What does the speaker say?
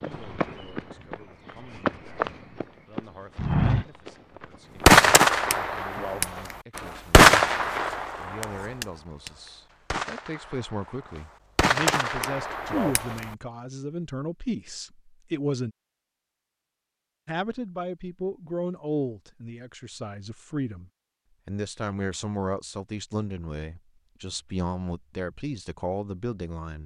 on the hearth, magnificent. On the other end, osmosis. That takes place more quickly. Division possessed 2 of the main causes of internal peace. It was inhabited by a people grown old in the exercise of freedom. And this time we are somewhere out southeast London way, just beyond what they're pleased to call the building line.